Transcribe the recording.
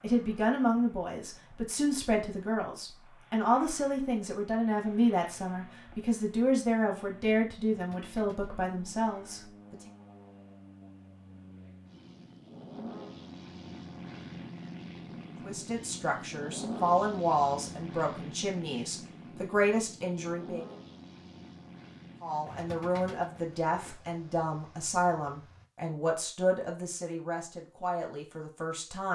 It had begun among the boys, but soon spread to the girls, and all the silly things that were done in Avonlea that summer, because the doers thereof were dared to do them, would fill a book by themselves. Twisted structures, fallen walls, and broken chimneys, the greatest injury being Hall and the ruin of the deaf and dumb asylum, and what stood of the city rested quietly for the first time.